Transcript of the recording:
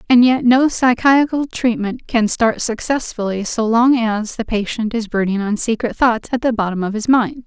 And yet no psychiatrical treatment can start successfully so long as the patient is brooding on secret thoughts at the bottom of his mind.